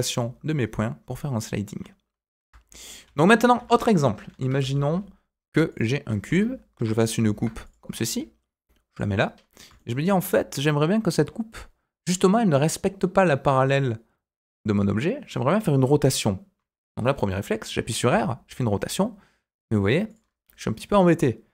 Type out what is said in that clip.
de mes points pour faire un sliding. Donc maintenant, autre exemple. Imaginons que j'ai un cube, que je fasse une coupe comme ceci. Je la mets là. Et je me dis, en fait, j'aimerais bien que cette coupe, justement, elle ne respecte pas la parallèle de mon objet. J'aimerais bien faire une rotation. Donc là, premier réflexe, j'appuie sur R, je fais une rotation. Mais vous voyez, je suis un petit peu embêté.